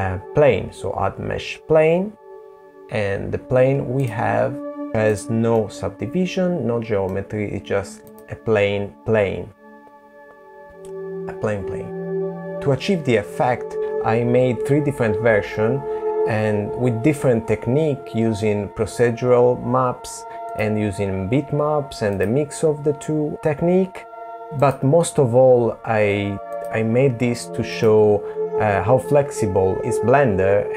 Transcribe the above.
plane. So add mesh plane, and the plane we have has no subdivision, no geometry, it's just a plain plane. To achieve the effect, I made 3 different versions and with different technique, using procedural maps and using bitmaps and the mix of the 2 technique. But most of all, I made this to show how flexible is Blender